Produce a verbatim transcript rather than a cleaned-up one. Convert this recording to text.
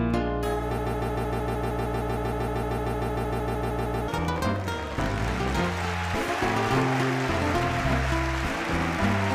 (no speech)